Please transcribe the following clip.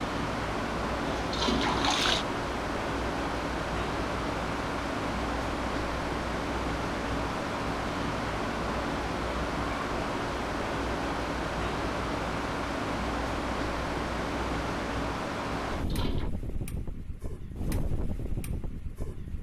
(no speech)